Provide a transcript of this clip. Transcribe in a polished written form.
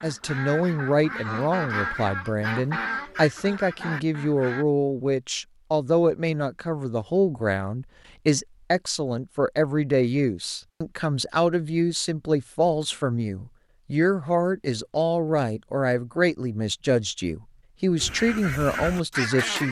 as to knowing right and wrong," replied Brandon. "I think I can give you a rule which, although it may not cover the whole ground, is excellent for everyday use. What comes out of you simply falls from you. Your heart is all right, or I have greatly misjudged you." He was treating her almost as if she